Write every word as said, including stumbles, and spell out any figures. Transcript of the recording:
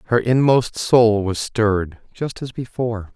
Her inmost soul was stirred, just as before.